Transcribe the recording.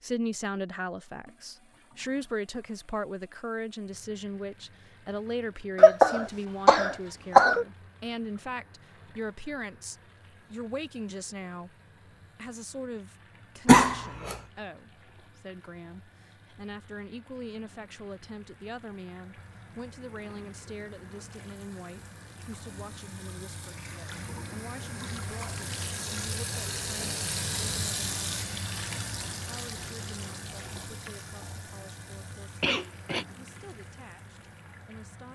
Sidney sounded Halifax. Shrewsbury took his part with a courage and decision which, at a later period, seemed to be wanting to his character. And, in fact, your appearance, your waking just now, has a sort of connection. Oh, said Graham, and after an equally ineffectual attempt at the other man, went to the railing and stared at the distant men in white, who stood watching him and whispered, "And why should he be brought here?" And he looked at his friend and Howard appeared to himself and quickly across the polished floor towards him. He was still detached, and astonishing